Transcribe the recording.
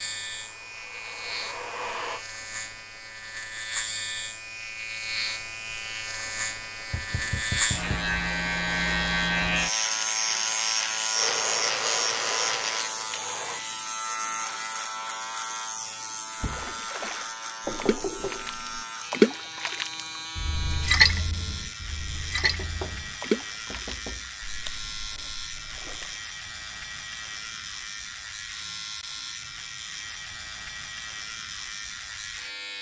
(no speech)